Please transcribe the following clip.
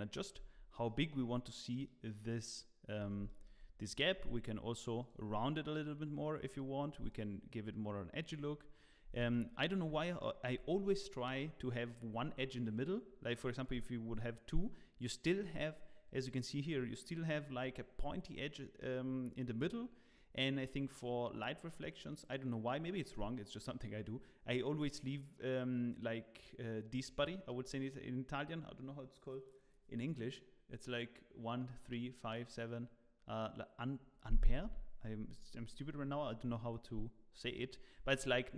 adjust how big we want to see this this gap. We can also round it a little bit more if you want. We can give it more an edgy look. I don't know why I always try to have one edge in the middle. Like for example, if you would have two, you still have, as you can see here, you still have like a pointy edge in the middle. And I think for light reflections, I don't know why, maybe it's wrong, it's just something I do. I always leave like dispari, I would say it in Italian, I don't know how it's called in English. It's like 1, 3, 5, 7, unpaired. I'm stupid right now, I don't know how to say it, but it's like